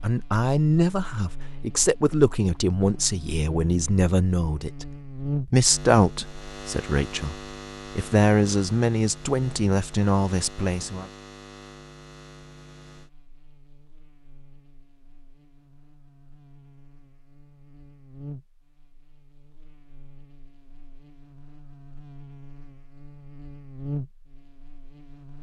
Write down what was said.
and I never have, except with looking at him once a year when he's never knowed it." "Miss Stout," said Rachel, "if there is as many as 20 left in all this place who are—"